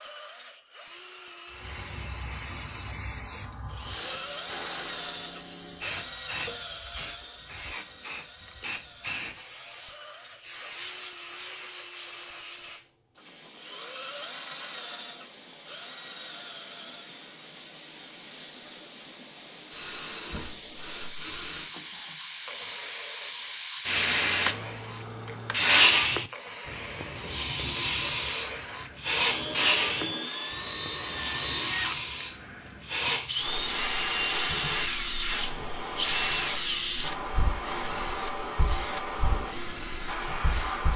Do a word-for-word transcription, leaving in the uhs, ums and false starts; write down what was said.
(no speech)